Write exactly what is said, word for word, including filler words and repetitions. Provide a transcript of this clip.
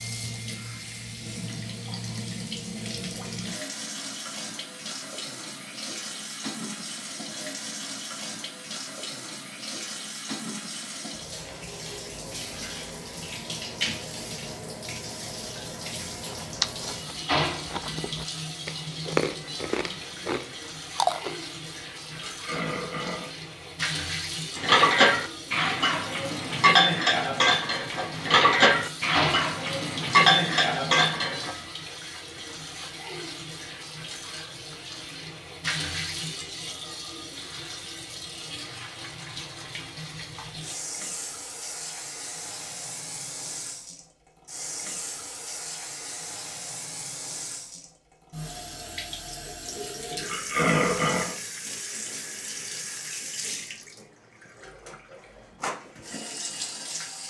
(no speech)